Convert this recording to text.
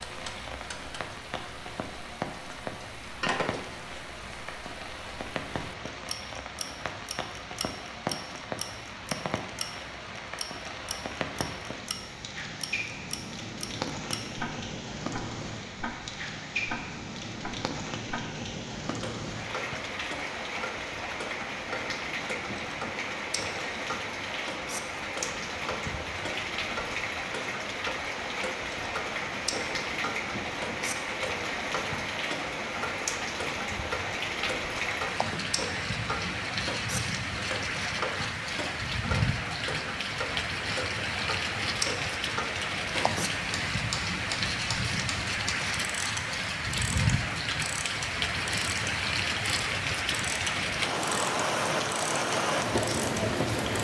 (no speech)